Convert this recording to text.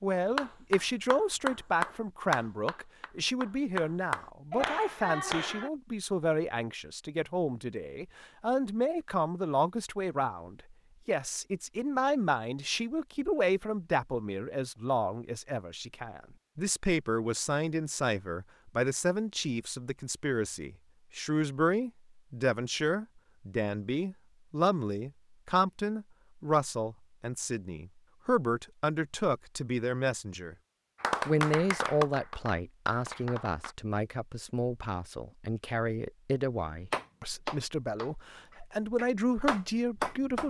Well, if she drove straight back from Cranbrook, she would be here now, but I fancy she won't be so very anxious to get home today, and may come the longest way round. Yes, it's in my mind she will keep away from Dapplemere as long as ever she can. This paper was signed in cipher by the 7 chiefs of the conspiracy: Shrewsbury, Devonshire, Danby, Lumley, Compton, Russell, and Sidney. Herbert undertook to be their messenger. When there's all that plate asking of us to make up a small parcel and carry it away. Mr. Bellew, and when I drew her dear, beautiful